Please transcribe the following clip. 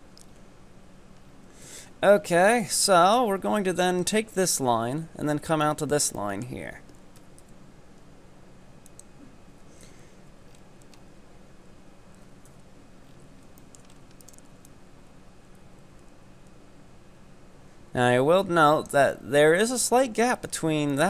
Okay, so we're going to then take this line and then come out to this line here. Now I will note that there is a slight gap between that